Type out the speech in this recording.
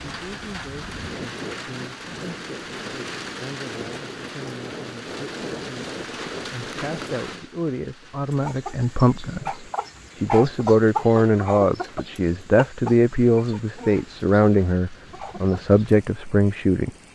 Passed out the odious automatic and pump guns. She boasts about her corn and hogs, but she is deaf to the appeals of the states surrounding her on the subject of spring shooting.